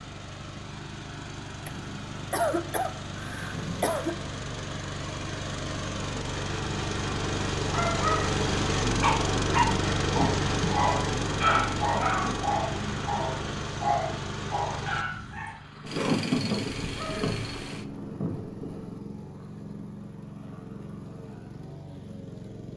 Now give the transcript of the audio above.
(no speech)